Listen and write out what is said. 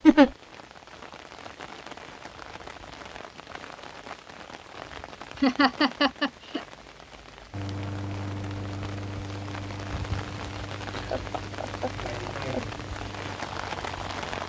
(no speech)